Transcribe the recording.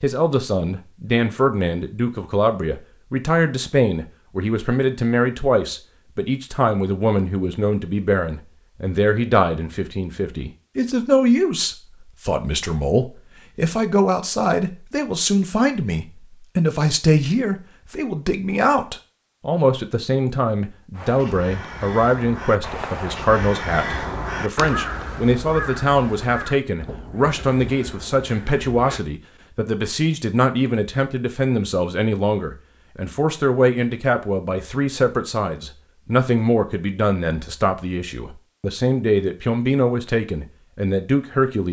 His eldest son, Dan Ferdinand, Duke of Calabria, retired to Spain, where he was permitted to marry twice, but each time with a woman who was known to be barren, and there he died in 1550. "It's of no use," thought Mr. Mole. "If I go outside, they will soon find me, and if I stay here, they will dig me out." Almost at the same time, D'Albret arrived in quest of his cardinal's hat. The French, when they saw that the town was half taken, rushed on the gates with such impetuosity that the besieged did not even attempt to defend themselves any longer, and forced their way into Capua by 3 separate sides. Nothing more could be done then to stop the issue. The same day that Piombino was taken, and that Duke Hercules